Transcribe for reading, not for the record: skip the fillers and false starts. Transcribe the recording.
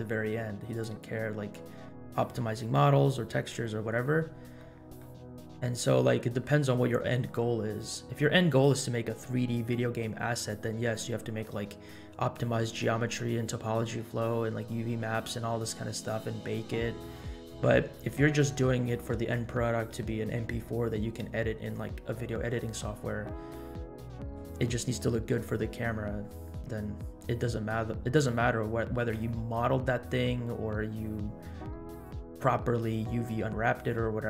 the very end. He doesn't care like optimizing models or textures or whatever. And so like it depends on what your end goal is. If your end goal is to make a 3D video game asset, then yes, you have to make like optimized geometry and topology flow and like UV maps and all this kind of stuff and bake it. But if you're just doing it for the end product to be an MP4 that you can edit in like a video editing software, it just needs to look good for the camera, then it doesn't matter. It doesn't matter whether you modeled that thing or you properly UV unwrapped it or whatever.